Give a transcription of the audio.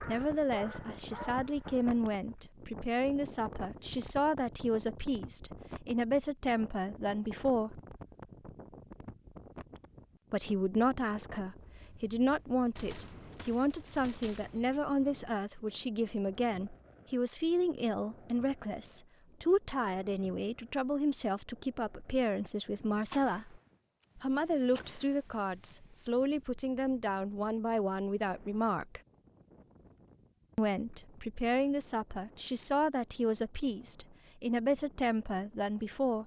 Nevertheless, as she sadly came and went, preparing the supper, she saw that he was appeased, in a better temper than before. But he would not ask her. He did not want it. He wanted something that never on this earth would she give him again. He was feeling ill and reckless, too tired anyway to trouble himself to keep up appearances with Marcella. Her mother looked through the cards, slowly putting them down one by one without remark. Went, preparing the supper, she saw that he was appeased, in a better temper than before.